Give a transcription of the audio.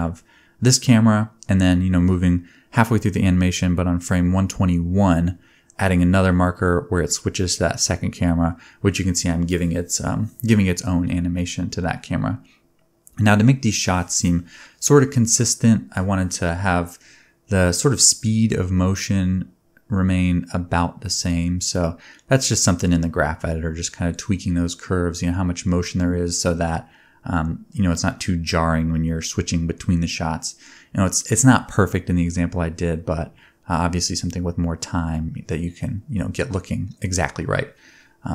have this camera and then, moving halfway through the animation, but on frame 121, adding another marker where it switches to that second camera, which you can see I'm giving its own animation to that camera. Now to make these shots seem sort of consistent, I wanted to have the sort of speed of motion remain about the same. So that's just something in the graph editor, just kind of tweaking those curves, how much motion there is so that, it's not too jarring when you're switching between the shots. It's not perfect in the example I did, but obviously something with more time that you can, get looking exactly right.